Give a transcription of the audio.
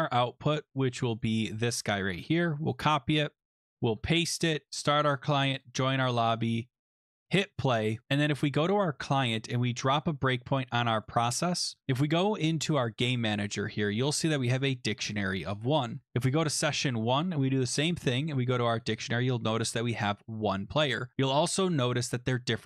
output, which will be this guy right here. We'll copy it, we'll paste it, start our client, join our lobby, hit play. And then if we go to our client and we drop a breakpoint on our process, if we go into our game manager here, you'll see that we have a dictionary of 1. If we go to session 1 and we do the same thing and we go to our dictionary, you'll notice that we have 1 player. You'll also notice that they're different